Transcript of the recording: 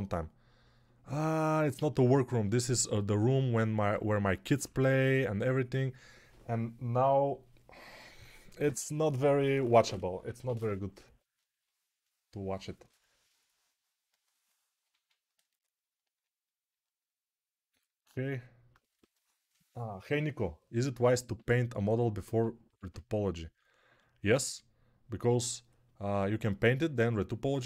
time. It's not the workroom. This is the room where my kids play and everything. And now it's not very watchable. It's not very good to watch it. Okay. Hey Nico, is it wise to paint a model before retopology? Yes, because you can paint it, then retopology